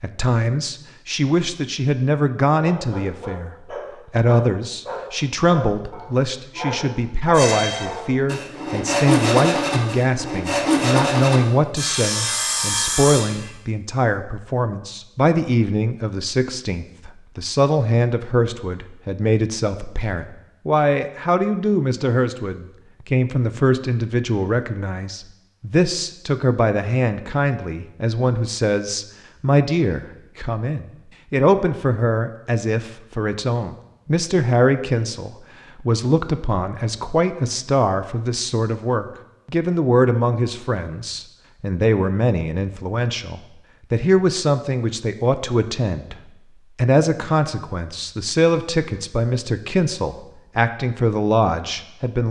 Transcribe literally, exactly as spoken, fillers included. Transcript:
At times, she wished that she had never gone into the affair. At others, she trembled lest she should be paralyzed with fear and stand white and gasping, not knowing what to say and spoiling the entire performance. By the evening of the sixteenth, the subtle hand of Hurstwood had made itself apparent. "Why, how do you do, Mister Hurstwood?" came from the first individual recognized. This took her by the hand kindly, as one who says, "My dear, come in." It opened for her as if for its own. Mister Harry Kinsale was looked upon as quite a star for this sort of work. Given the word among his friends, and they were many and influential, that here was something which they ought to attend. And as a consequence, the sale of tickets by Mister Kinsale, acting for the lodge, had been